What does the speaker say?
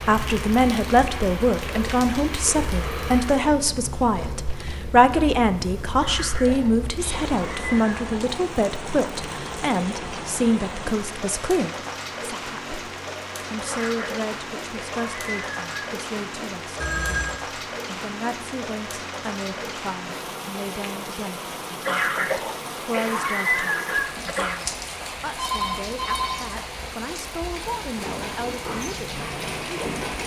After the men had left their work and gone home to supper, and the house was quiet, Raggedy Andy cautiously moved his head out from under the little bed quilt and, seeing that the coast was clear, sat up. And so a dread which was first grateful was laid to rest. And then Ratsy went and made the fire and lay down the blanket, for I was dog tired. But one day, after that, when I stole a watermelon out of the middle,